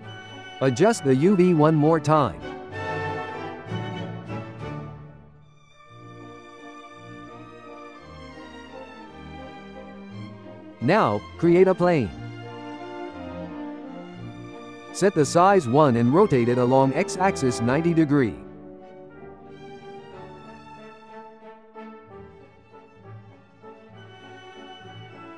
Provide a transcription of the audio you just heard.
Adjust the UV one more time. Now, create a plane. Set the size 1 and rotate it along x-axis 90 degrees.